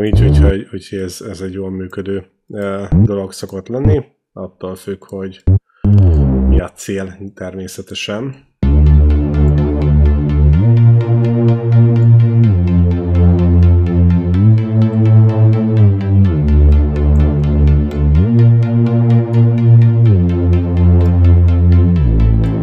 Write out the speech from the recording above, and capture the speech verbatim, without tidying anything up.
Így, úgyhogy, úgyhogy ez, ez egy jól működő dolog szokott lenni, attól függ, hogy mi a cél természetesen.